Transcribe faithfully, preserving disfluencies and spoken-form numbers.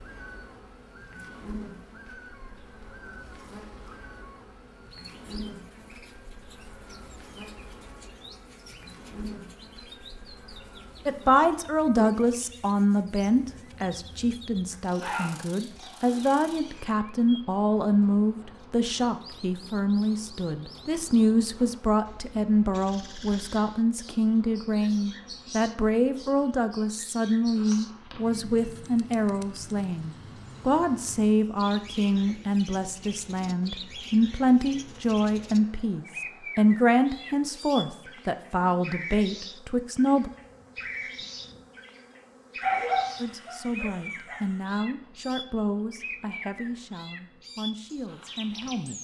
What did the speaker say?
It bides Earl Douglas on the bent, as chieftain stout and good, as valiant captain all unmoved, the shock he firmly stood. This news was brought to Edinburgh, where Scotland's king did reign, that brave Earl Douglas suddenly was with an arrow slain. God save our king and bless this land, in plenty, joy, and peace, and grant henceforth that foul debate twixt noble so bright, and now sharp blows a heavy shower on shields and helmets.